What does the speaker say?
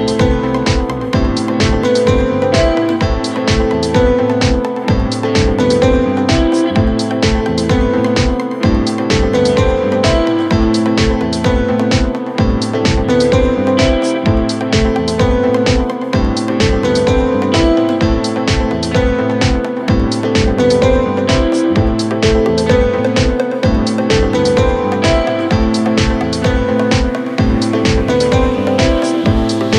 (no speech)